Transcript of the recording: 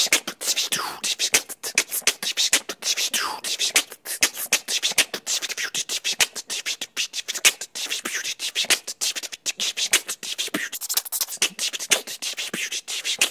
(no speech)